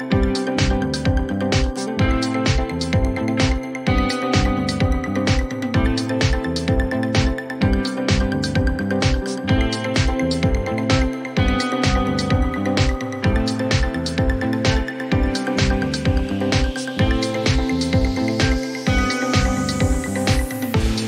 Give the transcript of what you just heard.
(no speech)